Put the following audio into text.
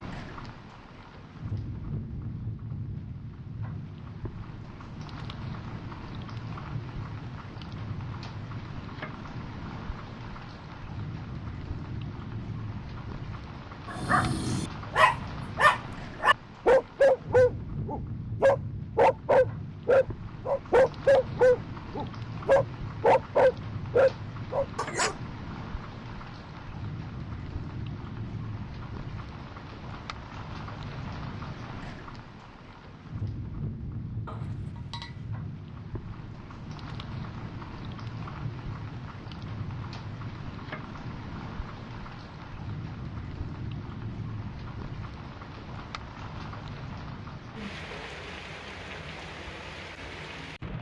(no speech)